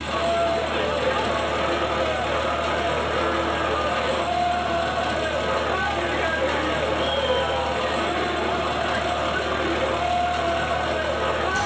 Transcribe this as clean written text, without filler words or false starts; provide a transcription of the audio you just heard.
(no speech)